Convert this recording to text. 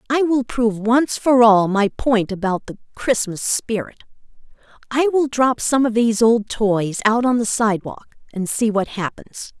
I will prove once for all my point about the Christmas spirit. I will drop some of these old toys out on the sidewalk and see what happens.